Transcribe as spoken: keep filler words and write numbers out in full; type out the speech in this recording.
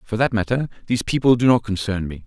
For that matter, these people do not concern me.